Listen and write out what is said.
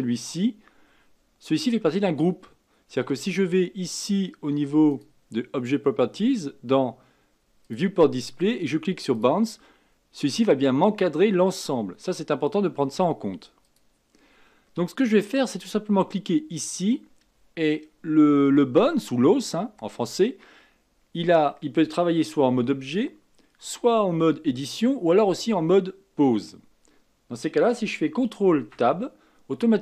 celui-ci fait partie d'un groupe. C'est-à-dire que si je vais ici au niveau de Object Properties, dans Viewport Display, et je clique sur Bounds, celui-ci va bien m'encadrer l'ensemble. Ça, c'est important de prendre ça en compte. Donc ce que je vais faire, c'est tout simplement cliquer ici, et le bounce, ou l'os, en français, il peut travailler soit en mode objet, soit en mode édition, ou alors aussi en mode pause. Dans ces cas-là, si je fais CTRL-Tab, automatiquement,